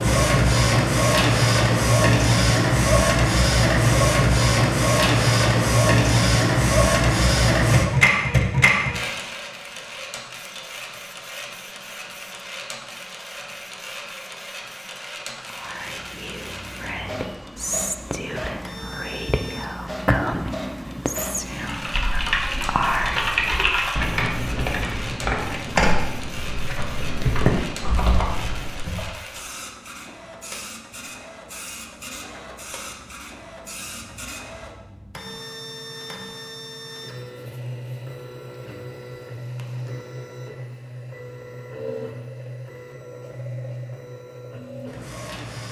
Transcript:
(no speech)